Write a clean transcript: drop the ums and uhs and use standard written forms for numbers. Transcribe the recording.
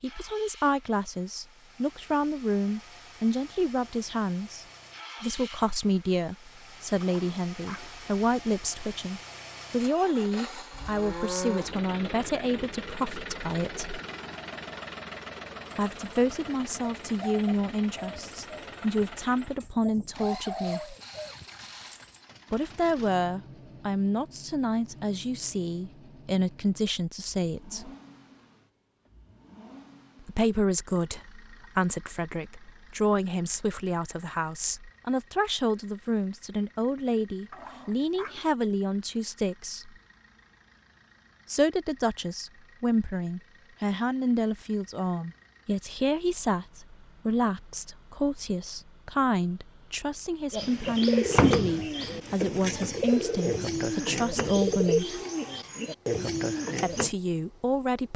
He put on his eyeglasses, looked round the room, and gently rubbed his hands. "This will cost me dear," said Lady Henry, her white lips twitching. "With your leave, I will pursue it when I am better able to profit by it. I have devoted myself to you and your interests, and you have trampled upon and tortured me. But if there were, I am not to-night, as you see, in a condition to say it." "The paper is good," answered Frederick, drawing him swiftly out of the house. On the threshold of the room stood an old lady, leaning heavily on 2 sticks. So did the Duchess, whimpering, her hand in Delafield's arm. Yet here he sat, relaxed, courteous, kind, trusting his companion simply, as it was his instinct to trust all women. "To you, already